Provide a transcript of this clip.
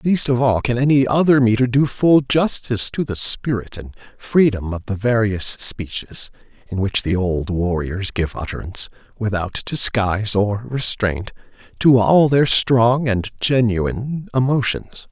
Least of all can any other meter do full justice to the spirit and freedom of the various speeches, in which the old warriors give utterance, without disguise or restraint, to all their strong and genuine emotions.